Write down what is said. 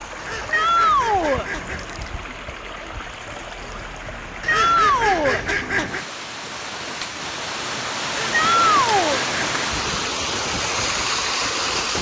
(no speech)